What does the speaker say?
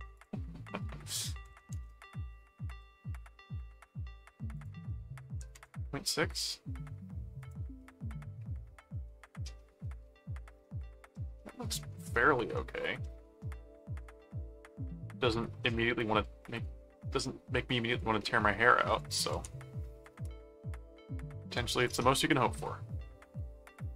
.6. That looks fairly okay. Doesn't make me immediately want to tear my hair out, so potentially it's the most you can hope for.